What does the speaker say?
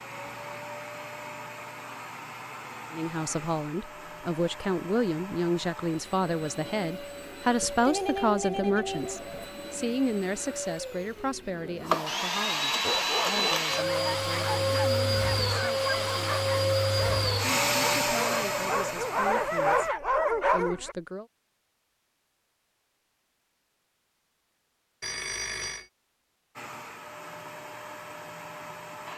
House of Holland, of which Count William, young Jacqueline's father, was the head, had espoused the cause of the merchants, seeing in their success greater prosperity and wealth for Holland. In which the girl